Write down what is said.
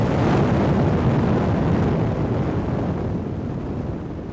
(no speech)